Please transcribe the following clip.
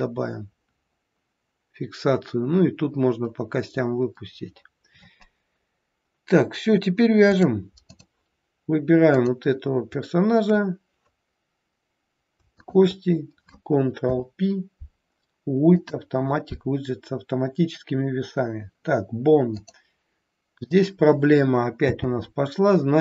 Добавим фиксацию. Ну и тут можно по костям выпустить. Так, все, теперь вяжем. Выбираем вот этого персонажа. Кости. Ctrl-P. With Automatic Widget с автоматическими весами. Так, Bond. Здесь проблема опять у нас пошла.